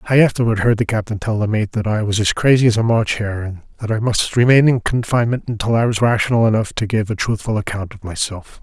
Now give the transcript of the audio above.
I afterward heard the captain tell the mate that I was as crazy as a March hare, and that I must remain in confinement until I was rational enough to give a truthful account of myself.